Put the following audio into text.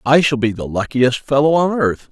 I shall be the luckiest fellow on earth.